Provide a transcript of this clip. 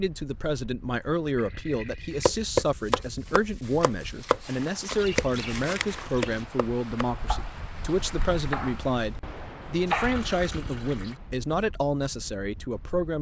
to the President my earlier appeal that he assist suffrage as an urgent war measure and a necessary part of America's program for world democracy, to which the President replied, "The enfranchisement of women is not at all necessary to a program